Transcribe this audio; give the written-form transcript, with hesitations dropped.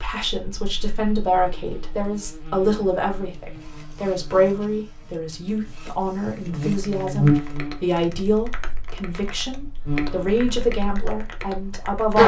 passions which defend a barricade. There is a little of everything. There is bravery, there is youth, honor, enthusiasm, the ideal, conviction, the rage of the gambler, and above all,